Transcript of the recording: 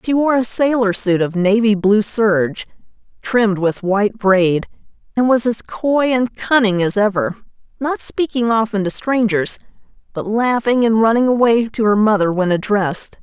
He wore a sailor suit of navy blue serge, trimmed with white braid, and was as coy and cunning as ever, not speaking often to strangers, but laughing and running away to her mother when addressed.